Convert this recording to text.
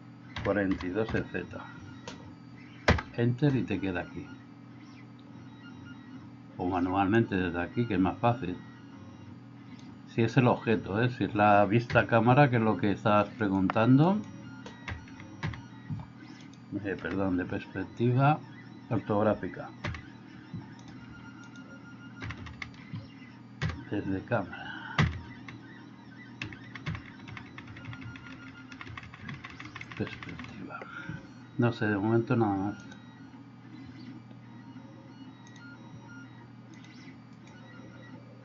42 en Z. Enter y te queda aquí. O manualmente desde aquí, que es más fácil. Si es el objeto, si es la vista cámara, que es lo que estabas preguntando. Perdón, de perspectiva ortográfica. Desde cámara. Perspectiva. No sé, de momento nada más.